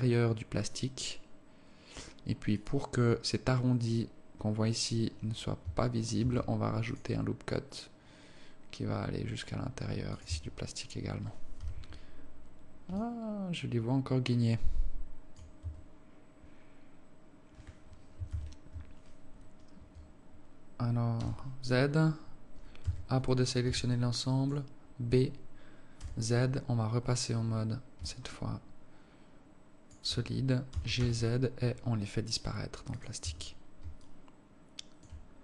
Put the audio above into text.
l'intérieur du plastique. Et puis pour que cet arrondi qu'on voit ici ne soit pas visible, on va rajouter un loop cut qui va aller jusqu'à l'intérieur ici du plastique également. Ah, je les vois encore guigner. Alors Z, A pour désélectionner l'ensemble, B, Z, on va repasser en mode cette fois solide, G, Z et on les fait disparaître dans le plastique.